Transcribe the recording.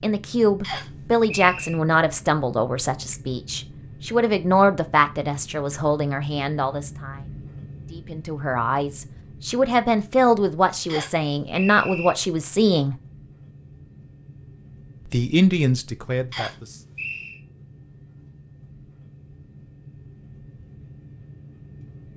In the cube, Billy Jackson would not have stumbled over such a speech. She would have ignored the fact that Esther was holding her hand all this time, deep into her eyes. She would have been filled with what she was saying and not with what she was seeing. The Indians declared that